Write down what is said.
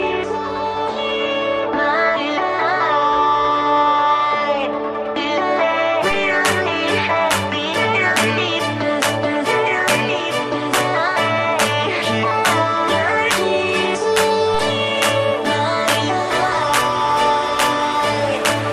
(no speech)